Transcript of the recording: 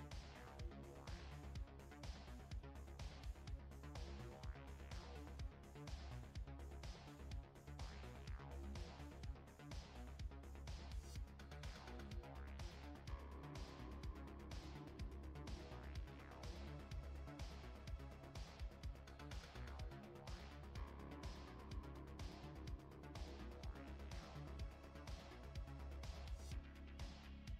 (no speech)